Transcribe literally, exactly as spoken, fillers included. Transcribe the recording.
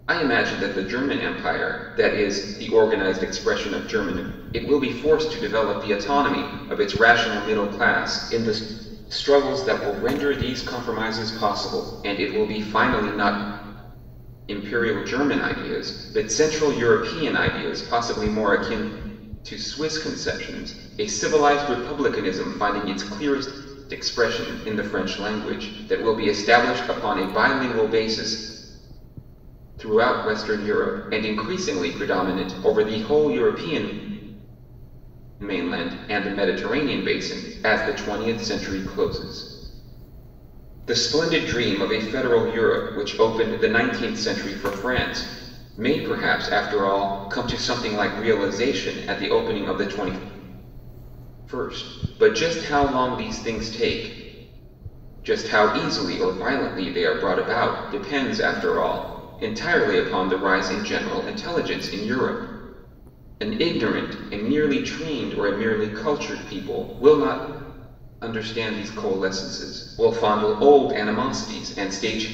I imagine that the German Empire, that is, the organized expression of Germany, it will be forced to develop the autonomy of its rational middle class in the struggles that will render these compromises possible, and it will be finally not Imperial German ideas, but Central European ideas, possibly more akin to Swiss conceptions, a civilized republicanism finding its clearest expression in the French language, that will be established upon a bilingual basis throughout Western Europe, and increasingly predominant over the whole European mainland and the Mediterranean basin as the twentieth century closes. The splendid dream of a federal Europe which opened the nineteenth century for France may perhaps, after all, come to something like realization at the opening of the twenty-first. But just how long these things take, just how easily or violently they are brought about, depends, after all, entirely upon the rise in general intelligence in Europe. An ignorant, a merely trained, or a merely cultured people will not understand these coalescences, will fondle old animosities and stage